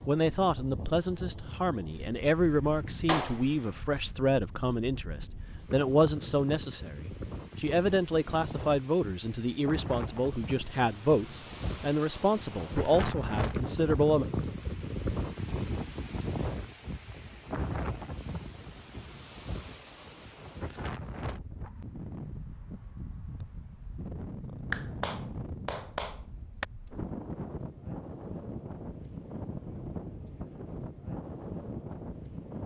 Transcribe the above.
when they thought in the pleasantest harmony, and every remark seemed to weave a fresh thread of common interest, then it wasn't so necessary. She evidently classified voters into the irresponsible who just had votes, and the responsible who also had a considerable amount.